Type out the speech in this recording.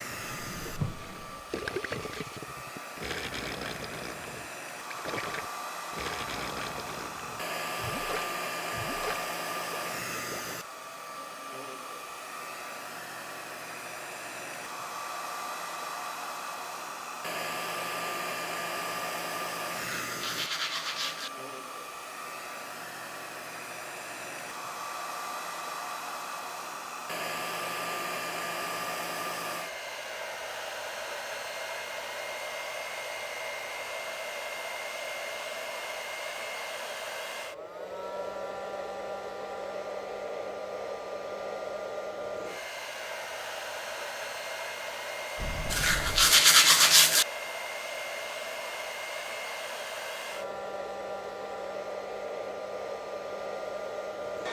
(no speech)